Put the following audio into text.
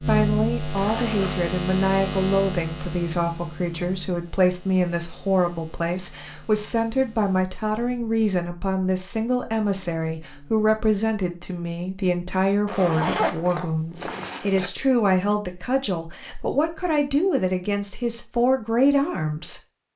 Finally, all the hatred and maniacal loathing for these awful creatures who had placed me in this horrible place was centred by my tottering reason upon this single emissary who represented to me the entire horde of Warhoons. It is true I held the cudgel, but what could I do with it against his 4 great arms?